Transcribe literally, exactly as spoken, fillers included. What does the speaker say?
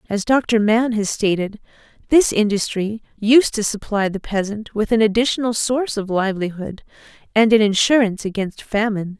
As Doctor Mann has stated, this industry used to supply the peasant with an additional source of livelihood and an insurance against famine.